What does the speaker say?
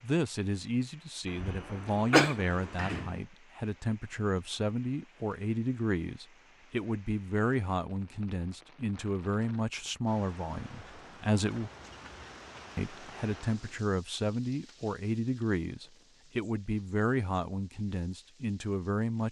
this, it is easy to see that if a volume of air at that height had a temperature of 70 or 80 degrees, it would be very hot when condensed into a very much smaller volume, as it had a temperature of 70 or 80 degrees, it would be very hot when condensed into a very much